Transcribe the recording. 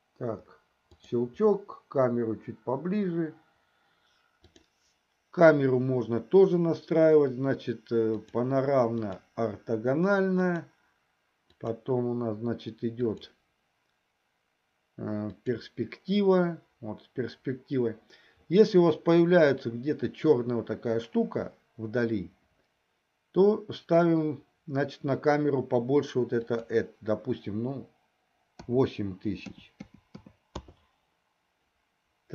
Так, щелчок, камеру чуть поближе. Камеру можно тоже настраивать, значит, панорамно, ортогонально. Потом у нас, значит, идет перспектива. Вот с перспективой. Если у вас появляется где-то черная вот такая штука вдали, то ставим, значит, на камеру побольше вот это, допустим, ну, 8000.